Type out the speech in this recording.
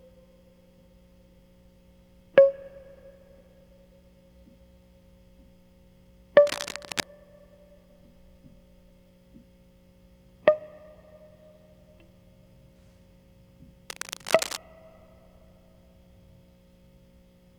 (no speech)